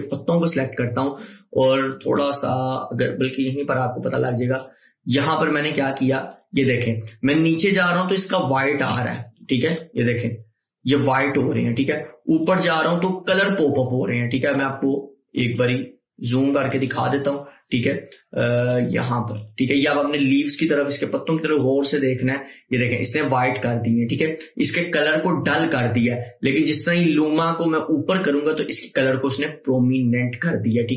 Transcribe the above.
पत्तों को सिलेक्ट करता हूं और थोड़ा सा अगर बल्कि यहीं पर आपको पता लग जाएगा, यहां पर मैंने क्या किया, ये देखें मैं नीचे जा रहा हूं तो इसका व्हाइट आ रहा है, ठीक है, ये देखें ये व्हाइट हो रहे हैं, ठीक है। ऊपर जा रहा हूं तो कलर पॉपअप हो रहे हैं, ठीक है। मैं आपको एक बारी जूम करके दिखा देता हूं, ठीक है, यहां पर, ठीक है। ये अब हमने लीव्स की तरफ, इसके पत्तों की तरफ गौर से देखना है। ये देखें इसने व्हाइट कर दी है, ठीक है, इसके कलर को डल कर दिया है। लेकिन जिस तरह लूमा को मैं ऊपर करूंगा तो इसके कलर को उसने प्रोमिनेंट कर दिया, ठीक है।